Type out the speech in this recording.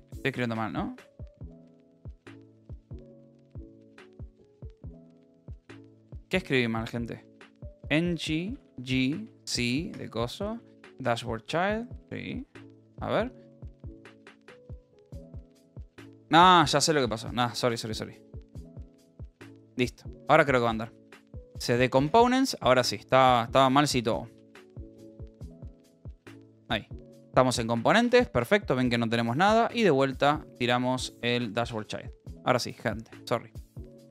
Estoy escribiendo mal, ¿no? ¿Qué escribí mal, gente? NG, de coso. Dashboard child. Sí. A ver. Ah, ya sé lo que pasó. Nah, sorry. Listo. Ahora creo que va a andar. CD components. Ahora sí. Estaba mal situado. Ahí. Estamos en componentes. Perfecto. Ven que no tenemos nada. Y de vuelta tiramos el dashboard child. Ahora sí, gente. Sorry.